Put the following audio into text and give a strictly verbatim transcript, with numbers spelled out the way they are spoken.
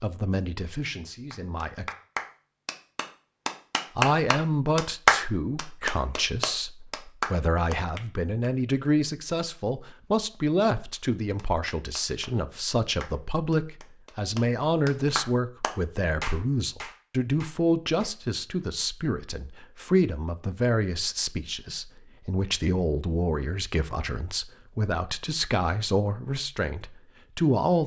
of the many deficiencies in my ac- I am but too conscious. Whether I have been in any degree successful must be left to the impartial decision of such of the public as may honor this work with their perusal. To do full justice to the spirit and freedom of the various speeches in which the old warriors give utterance, without disguise or restraint, to all